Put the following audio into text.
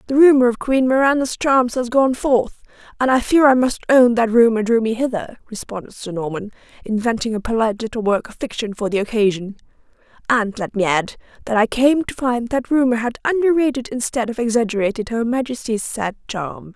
The rumour of Queen Miranda's charms has gone forth, and I fear I must own that rumour drew me hither," responded Sir Norman, inventing a polite little work of fiction for the occasion. "And let me add that I came to find that rumour had underrated instead of exaggerated Her Majesty's sad charm."